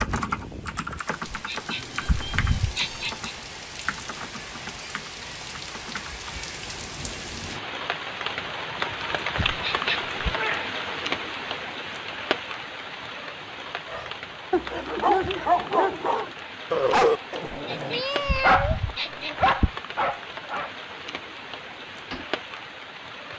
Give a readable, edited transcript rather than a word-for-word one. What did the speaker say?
(no speech)